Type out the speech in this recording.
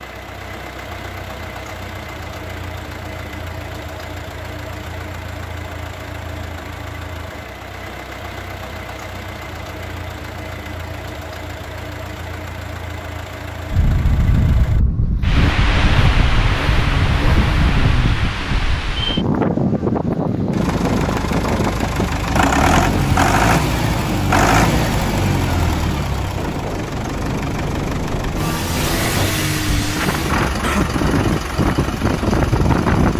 (no speech)